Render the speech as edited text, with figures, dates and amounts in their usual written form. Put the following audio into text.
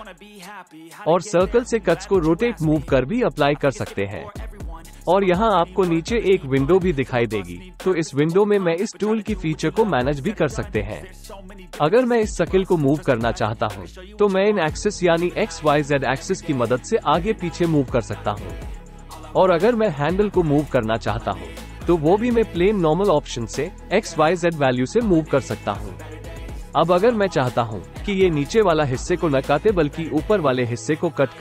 और सर्कल से कट्स को रोटेट मूव कर भी अप्लाई कर सकते हैं। और यहाँ आपको नीचे एक विंडो भी दिखाई देगी, तो इस विंडो में मैं इस टूल की फीचर को मैनेज भी कर सकते हैं। अगर मैं इस सर्कल को मूव करना चाहता हूँ तो मैं इन एक्सिस यानी XYZ एक्सिस की मदद से आगे पीछे मूव कर सकता हूँ। और अगर मैं हैंडल को मूव करना चाहता हूँ तो वो भी मैं प्लेन नॉर्मल ऑप्शन से XYZ वैल्यू से मूव कर सकता हूँ। अब अगर मैं चाहता हूँ कि ये नीचे वाला हिस्से को न काटे बल्कि ऊपर वाले हिस्से को कट